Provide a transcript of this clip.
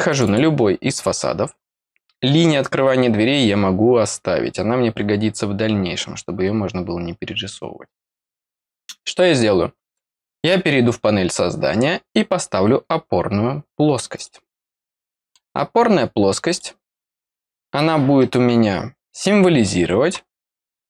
Перехожу на любой из фасадов. Линию открывания дверей я могу оставить. Она мне пригодится в дальнейшем, чтобы ее можно было не перерисовывать. Что я сделаю? Я перейду в панель создания и поставлю опорную плоскость. Опорная плоскость, она будет у меня символизировать